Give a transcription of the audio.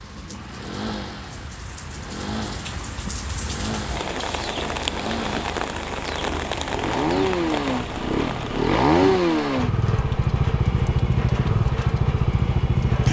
(no speech)